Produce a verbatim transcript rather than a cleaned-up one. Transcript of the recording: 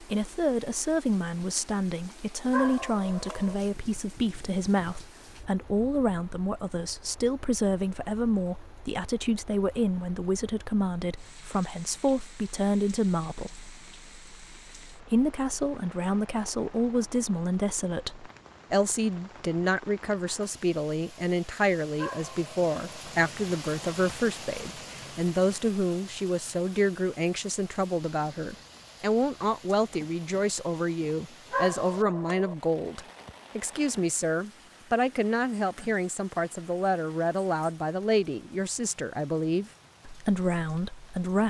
In a third, a serving man was standing, eternally trying to convey a piece of beef to his mouth, and all around them were others, still preserving for evermore the attitudes they were in when the wizard had commanded, "From henceforth be turned into marble." In the castle and round the castle all was dismal and desolate. Elsie did not recover so speedily and entirely as before after the birth of her first babe, and those to whom she was so dear grew anxious and troubled about her. "And won't Aunt Wealthy rejoice over you as over a mine of gold?" "Excuse me, sir, but I could not help hearing some parts of the letter read aloud by the lady, your sister, I believe." And round and round